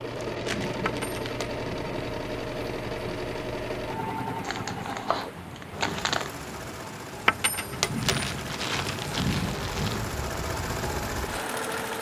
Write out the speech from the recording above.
(no speech)